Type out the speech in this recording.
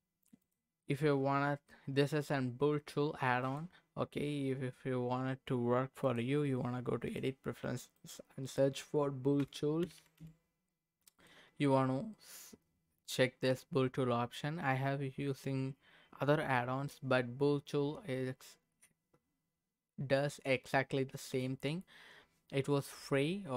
if you want this is an build tool add-on. Okay, if you want it to work for you, you want to go to edit preferences and search for build tools. You want to check this build tool option. I have using other add-ons, but build tool does exactly the same thing. It was free.